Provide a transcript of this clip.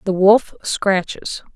The wolf scratches.